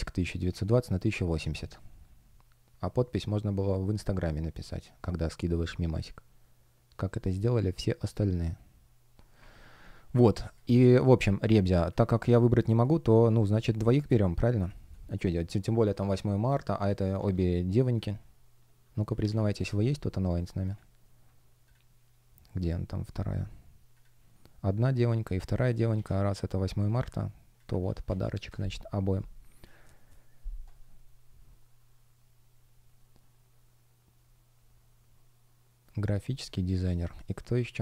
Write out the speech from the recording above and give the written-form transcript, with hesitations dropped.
1920 на 1080. А подпись можно было в Инстаграме написать, когда скидываешь мемасик. Как это сделали все остальные. Вот. И, в общем, ребзя, так как я выбрать не могу, то, ну, значит, двоих берем, правильно? А что делать? Тем более там 8 марта, а это обе девоньки. Ну-ка, признавайтесь, вы есть тут онлайн с нами? Где она там, вторая? Одна девонька и вторая девонька, а раз это 8 марта, то вот подарочек, значит, обоим. Графический дизайнер. И кто еще?